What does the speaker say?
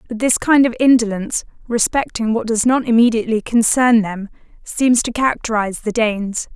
But this kind of indolence, respecting what does not immediately concern them, seems to characterize the Danes.